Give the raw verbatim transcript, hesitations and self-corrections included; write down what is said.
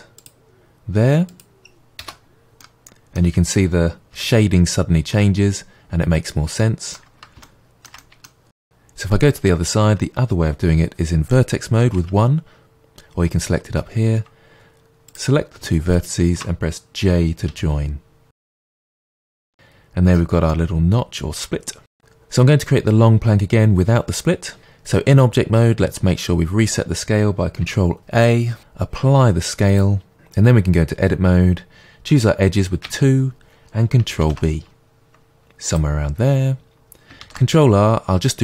there. And you can see the shading suddenly changes and it makes more sense. So if I go to the other side, the other way of doing it is in vertex mode with one, or you can select it up here. Select the two vertices and press J to join. And there we've got our little notch or split. So I'm going to create the long plank again without the split. So in object mode, let's make sure we've reset the scale by control A, apply the scale, and then we can go to edit mode, choose our edges with two, and control B. Somewhere around there. control R, I'll just do